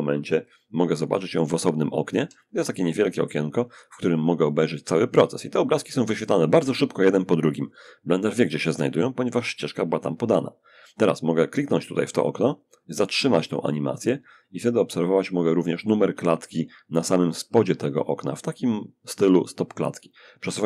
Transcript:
momencie mogę zobaczyć ją w osobnym oknie. To jest takie niewielkie okienko, w którym mogę obejrzeć cały proces. I te obrazki są wyświetlane bardzo szybko, jeden po drugim. Blender wie, gdzie się znajdują, ponieważ ścieżka była tam podana. Teraz mogę kliknąć tutaj w to okno, zatrzymać tą animację i wtedy obserwować mogę również numer klatki na samym spodzie tego okna, w takim stylu stop klatki.